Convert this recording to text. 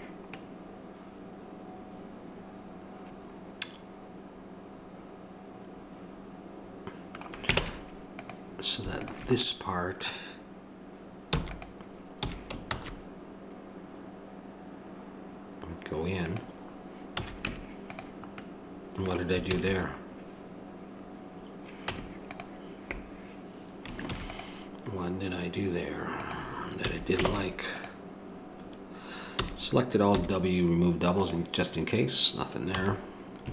So that this part would go in. And what did I do there? What did I do there that I didn't like? Selected all W, remove doubles just in case, nothing there.